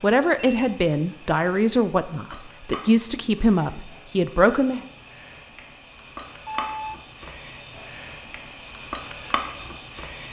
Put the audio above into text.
Whatever it had been, diaries or whatnot, that used to keep him up, he had broken the...